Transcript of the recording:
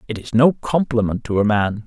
It is no compliment to a man